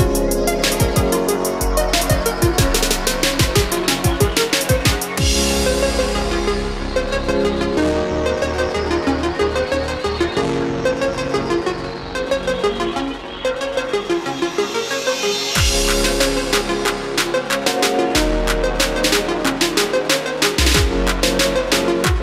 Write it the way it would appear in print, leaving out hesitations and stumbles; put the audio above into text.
(no speech)